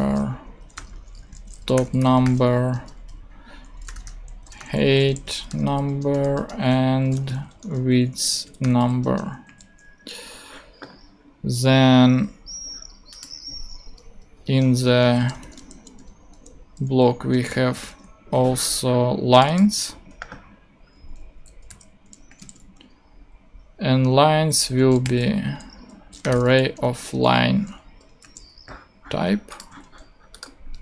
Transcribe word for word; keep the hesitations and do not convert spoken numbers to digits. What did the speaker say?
top number, height number, and width number. Then in the block we have also lines, and lines will be array of line type.